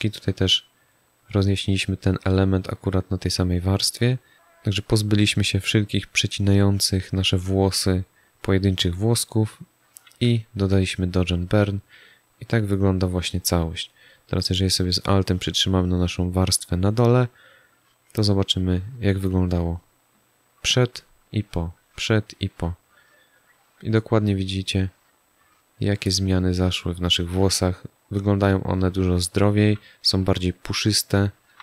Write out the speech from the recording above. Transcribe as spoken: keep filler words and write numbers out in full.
Tutaj też rozjaśniliśmy ten element akurat na tej samej warstwie. Także pozbyliśmy się wszelkich przecinających nasze włosy pojedynczych włosków i dodaliśmy Dodge and Burn i tak wygląda właśnie całość. Teraz jeżeli sobie z Altem przytrzymamy na naszą warstwę na dole, to zobaczymy, jak wyglądało przed i po, przed i po. I dokładnie widzicie, jakie zmiany zaszły w naszych włosach. Wyglądają one dużo zdrowiej, są bardziej puszyste,